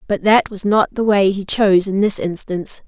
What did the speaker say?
But that was not the way he chose in this instance.